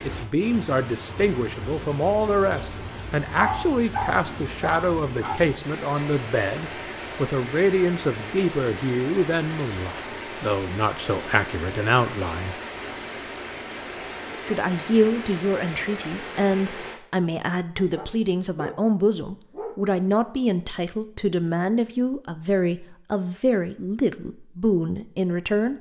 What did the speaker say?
Its beams are distinguishable from all the rest, and actually cast the shadow of the casement on the bed with a radiance of deeper hue than moonlight, though not so accurate in outline. Should I yield to your entreaties, and I may add to the pleadings of my own bosom, would I not be entitled to demand of you a very little boon in return?